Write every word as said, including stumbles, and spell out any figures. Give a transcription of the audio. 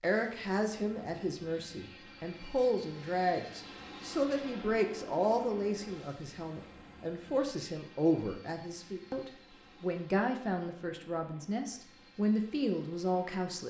Eric has him at his mercy, and pulls and drags, so that he breaks all the lacing of his helmet, and forces him over at his feet. When Guy found the first robin's nest, when the field was all cowslip.